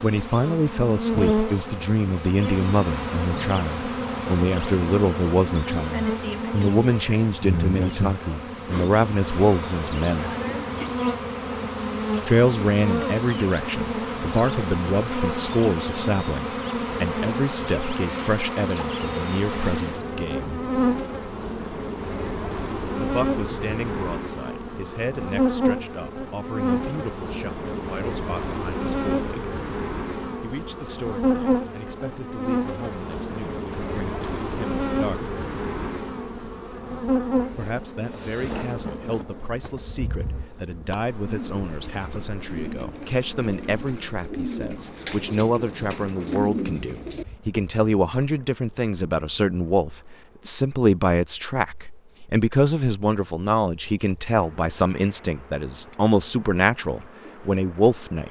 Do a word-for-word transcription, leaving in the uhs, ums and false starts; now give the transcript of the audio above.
When he finally fell asleep, it was to dream of the Indian mother and her child. Only after a little there was no child, and the woman changed into Minutaki, and the ravenous wolves into men. Trails ran in every direction. The bark had been rubbed from scores of saplings, and every step gave fresh evidence of the near presence of game. The buck was standing broadside, his head and neck stretched up, offering a beautiful shot at the vital spot behind his foreleg. He reached the story camp and expected to leave for home the next noon, which would bring him to his kennel for dark. Perhaps that very chasm held the priceless secret that had died with its owners half a century ago. Catch them in every trap, he says, which no other trapper in the world can do. He can tell you a hundred different things about a certain wolf, simply by its track. And because of his wonderful knowledge, he can tell by some instinct that is almost supernatural when a wolf night